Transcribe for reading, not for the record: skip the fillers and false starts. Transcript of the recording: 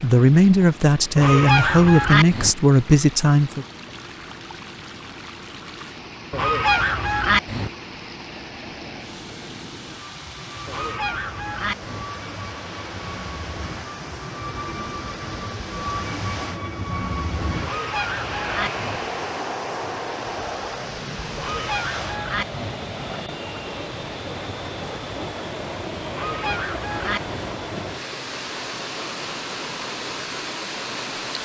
The remainder of that day and the whole of the next were a busy time for